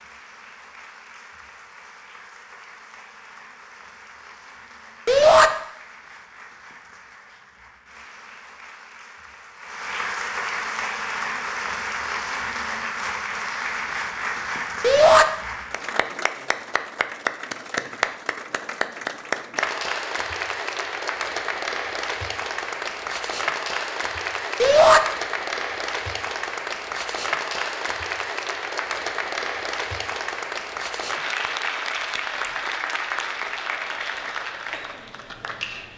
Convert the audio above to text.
(no speech)